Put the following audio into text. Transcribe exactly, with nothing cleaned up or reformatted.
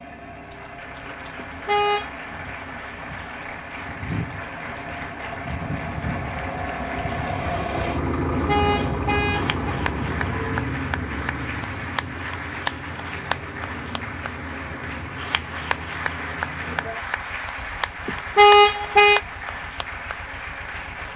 (no speech)